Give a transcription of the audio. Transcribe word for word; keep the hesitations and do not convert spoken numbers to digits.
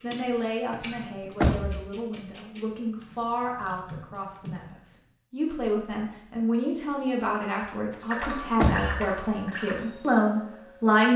Then they lay out in the hay where there was a little window looking far out across the meadows. You play with them, and when you tell me about it afterwards, I'll pretend I was there playing too. Alone, lying